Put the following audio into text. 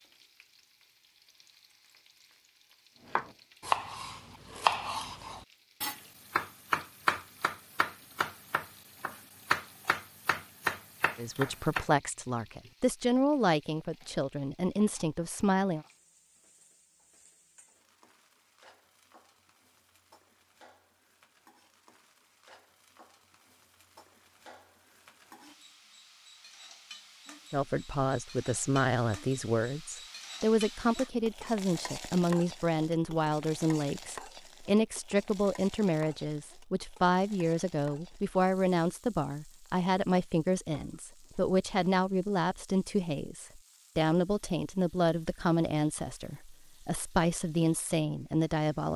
Which perplexed Larkin. This general liking for the children, an instinct of smiling. Telford paused with a smile at these words. There was a complicated cousinship among these Brandons, Wilders, and Lakes. Inextricable intermarriages, which 5 years ago, before I renounced the bar, I had at my fingers' ends, but which had now relapsed into haze. Damnable taint in the blood of the common ancestor, a spice of the insane and the diabolical.